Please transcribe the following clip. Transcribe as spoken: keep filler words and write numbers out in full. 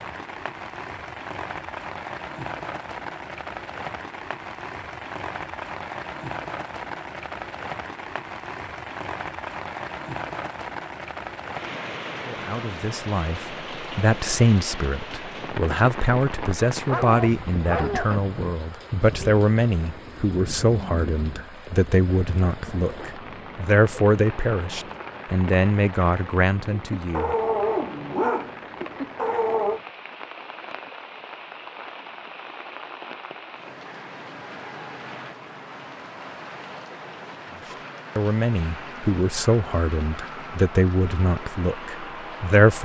Out of this life, that same spirit will have power to possess your body in that eternal world. But there were many who were so hardened that they would not look. Therefore they perished. And then may God grant unto you There were many who were so hardened that they would not look. Therefore